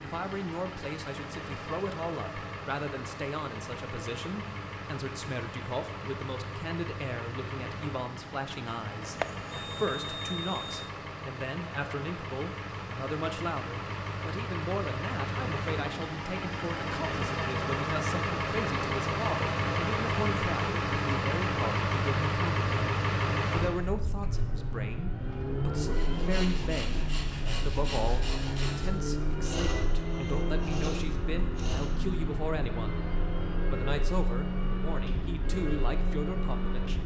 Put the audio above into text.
If I were in your place, I should simply throw it all up, rather than stay on in such a position," answered Smerdukov, with the most candid air, looking at Ivan's flashing eyes. First 2 knocks, and then, after an interval, another much louder. "But even more than that, I am afraid I shall be taken for an accomplice of his when he does something crazy to his father." And even if one tried, it would be very hard to give an account of him, for there were no thoughts in his brain, but something very vague, and above all, intense excitement. "And don't let me know she's been, or I'll kill you before anyone." When the night's over, in the morning, he too, like Fyodor Pavlovitch,